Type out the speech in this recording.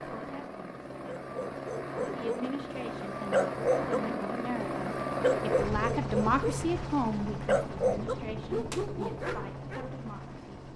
The administration and the government of America. If the lack of democracy at home weakens the administration, we fight for democracy.